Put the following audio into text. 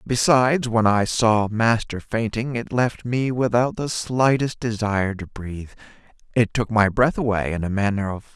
Besides, when I saw Master fainting, it left me without the slightest desire to breathe. It took my breath away in a manner of